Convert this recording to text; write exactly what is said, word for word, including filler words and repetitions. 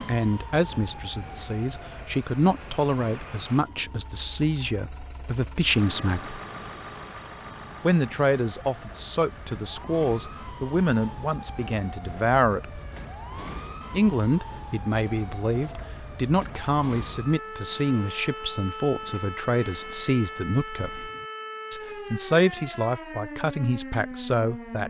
and as mistress of the seas she could not tolerate as much as the seizure of a fishing smack. When the traders offered soap to the squaws, the women at once began to devour it. England, it may be believed, did not calmly submit to seeing the ships and forts of her traders seized at Nootka, and saved his life by cutting his pack so that,